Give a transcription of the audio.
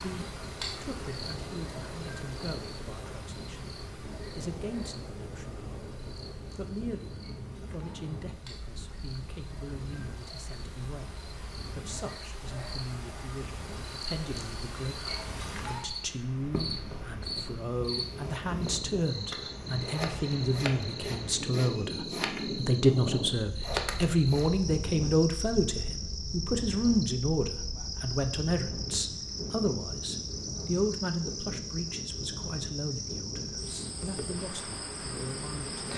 Truth is, actually, letting go of our transmission is against the notion of whole, but merely from its indefiniteness being capable of immediate ascent away. But such is not the meaning of the original. The pendulum of the great went to and fro, and the hands turned, and everything in the room became still older. But they did not observe it. Every morning there came an old fellow to him, who put his rooms in order, and went on errands. Otherwise, the old man in the plush breeches was quite alone in the old house, and at the lost one, they were reminded to